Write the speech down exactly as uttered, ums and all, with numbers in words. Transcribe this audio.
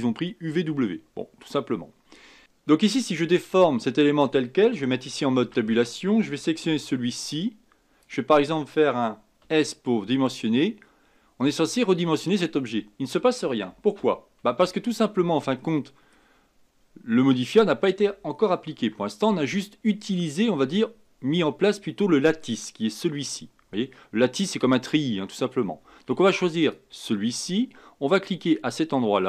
ils ont pris U V W, bon, tout simplement. Donc ici, si je déforme cet élément tel quel, je vais mettre ici en mode tabulation, je vais sélectionner celui-ci. Je vais par exemple faire un S pour dimensionner. On est censé redimensionner cet objet. Il ne se passe rien. Pourquoi? Bah parce que tout simplement, en fin de compte, le modifier n'a pas été encore appliqué. Pour l'instant, on a juste utilisé, on va dire, mis en place plutôt le lattice, qui est celui-ci. Vous voyez, le lattice, c'est comme un treillis, hein, tout simplement. Donc on va choisir celui-ci, on va cliquer à cet endroit-là.